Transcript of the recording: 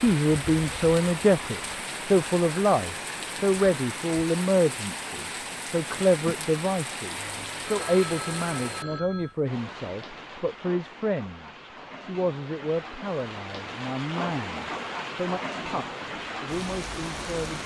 He who had been so energetic, so full of life, so ready for all emergencies, so clever at devices, so able to manage not only for himself, but for his friends. He was, as it were, paralysed and unmanned, so much touched, it almost incurred